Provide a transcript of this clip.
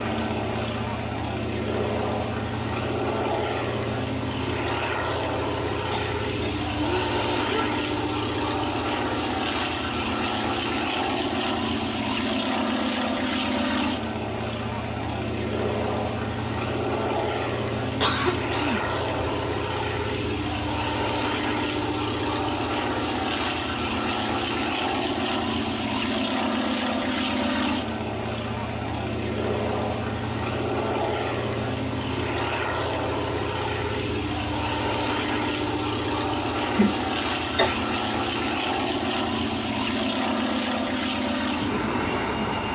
(no speech)